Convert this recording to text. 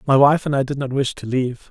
My wife and I did not wish to leave.